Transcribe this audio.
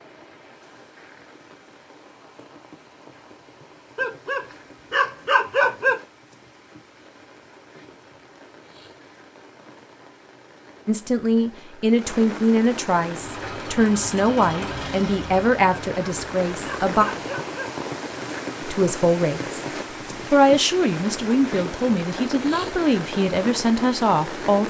Instantly, in a twinkling and a trice, turn Snow White, and be ever after a disgrace, a to his full race. For I assure you, Mr. Wingfield told me that he did not believe he had ever sent us off all